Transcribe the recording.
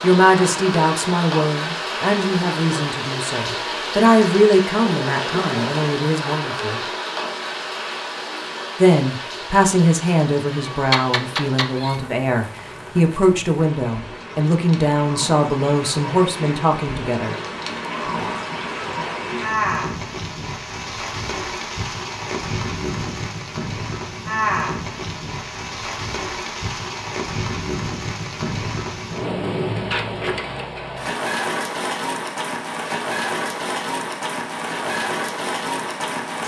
Your Majesty doubts my word, and you have reason to do so. But I have really come in that time, although it is wonderful. Then, passing his hand over his brow and feeling the want of air, he approached a window, and looking down saw below some horsemen talking together.